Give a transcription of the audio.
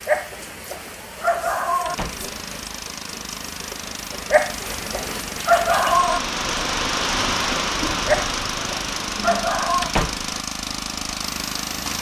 (no speech)